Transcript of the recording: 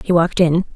He walked in,